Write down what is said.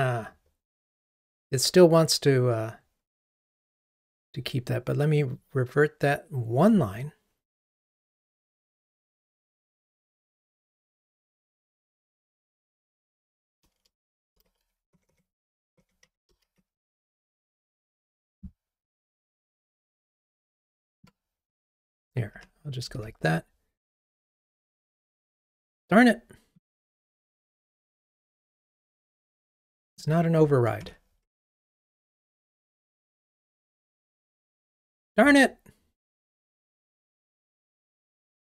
It still wants to keep that, but let me revert that one line. Here, I'll just go like that. Darn it. It's not an override. Darn it.